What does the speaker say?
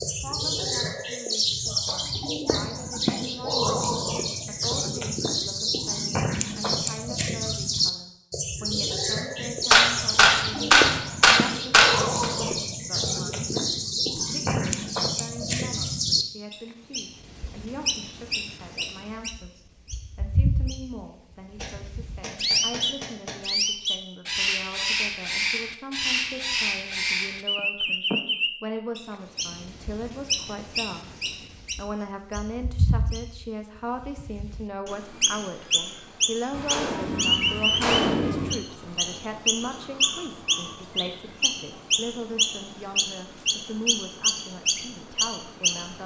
How does that feeling to start? Why does it feel normal? At all stages, look of play and kindness serve each other. When you extend their hands out to you, not with force, but kindly, Victor was studying the manner in which he had been pleased, and he only shook his head at my answers, and seemed to mean more than he chose to say. I had listened in the antechamber for the hour together, and she would sometimes sit crying with the window open, when it was summer-time, till it was quite dark, and when I have gone in to shut it, she has hardly seemed to know what hour it was. He learned also the number of men in his troops, and that it had been much increased since his late successes. Little distant yonder, the moon was up in like 3 towers in Mount